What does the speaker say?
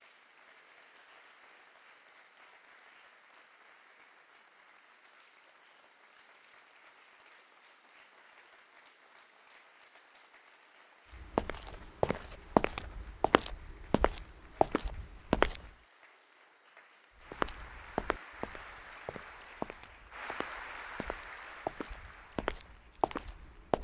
(no speech)